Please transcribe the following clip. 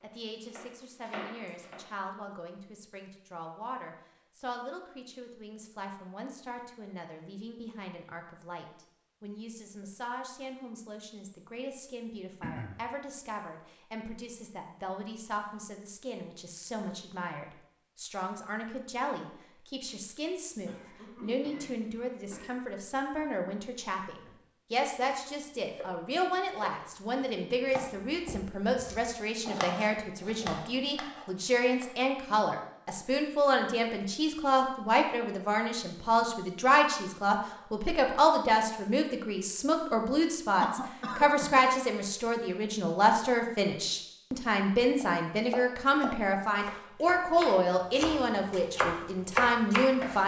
At the age of 6 or 7 years, a child, while going to a spring to draw water, saw a little creature with wings fly from one star to another, leaving behind an arc of light. When used as a massage, Sandholm's lotion is the greatest skin beautifier ever discovered and produces that velvety softness of the skin which is so much admired. Strong's Arnica Jelly keeps your skin smooth. No need to endure the discomfort of sunburn or winter chapping. Yes, that's just it. A real one at last. One that invigorates the roots and promotes the restoration of the hair to its original beauty, luxuriance, and color. A spoonful on a dampened cheesecloth, wipe it over the varnish, and polish with a dry cheesecloth will pick up all the dust, remove the grease, smoked or blued spots, cover scratches, and restore the original luster or finish. Time benzyme vinegar, common paraffine, or coal oil, any one of which will in time ruin fine